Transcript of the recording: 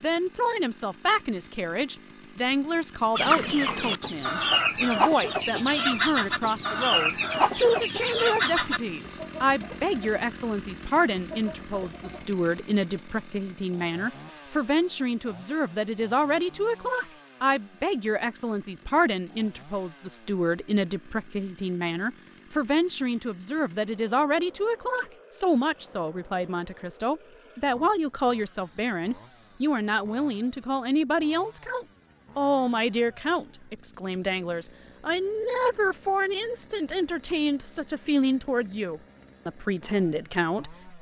Then, throwing himself back in his carriage, Danglars called out to his coachman, in a voice that might be heard across the road, "To the Chamber of Deputies!" "I beg your Excellency's pardon," interposed the steward in a deprecating manner, "for venturing to observe that it is already 2 o'clock. "I beg your Excellency's pardon," interposed the steward in a deprecating manner, "for venturing to observe that it is already 2 o'clock." "So much so," replied Monte Cristo, "that while you call yourself baron, you are not willing to call anybody else count." "Oh, my dear Count," exclaimed Danglars, "I never for an instant entertained such a feeling towards you." "The pretended Count,"